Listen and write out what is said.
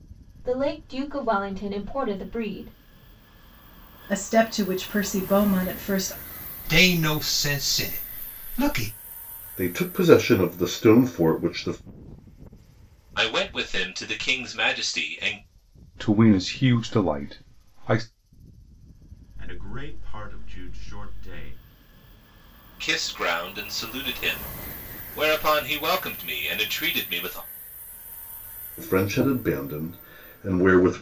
The late Duke of Wellington imported the breed. A step to which Percy Beaumont at first... There ain't no sense in it. Looky. They took possession of the stone fort which the... I went with them to the King's Majesty and... To Wena's huge delight, and a great part of Jude's short day... Kissed ground and saluted him, whereupon he welcomed me and entreated me with... The French had abandoned, and wherewith